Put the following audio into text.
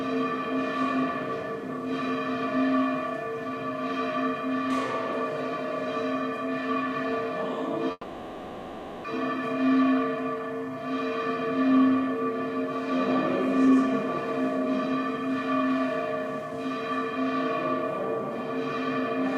(no speech)